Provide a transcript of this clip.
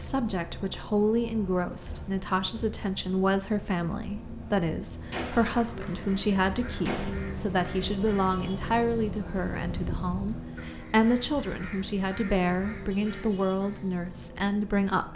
subject which wholly engrossed Natasha's attention was her family, that is, her husband, whom she had to keep so that he should belong entirely to her and to the home, and the children whom she had to bear, bring into the world, nurse, and bring up.